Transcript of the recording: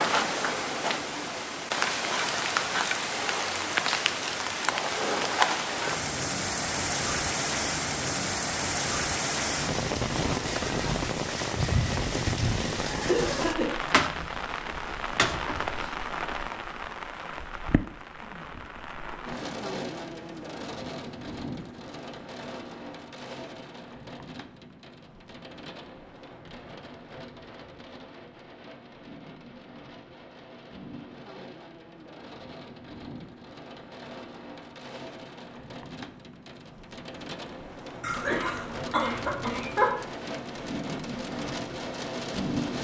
(no speech)